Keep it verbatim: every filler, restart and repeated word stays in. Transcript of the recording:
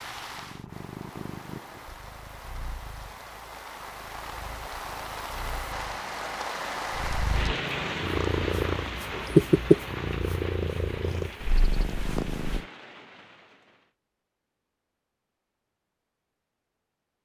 (no speech)